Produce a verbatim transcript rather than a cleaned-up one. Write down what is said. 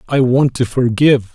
I want to forgive.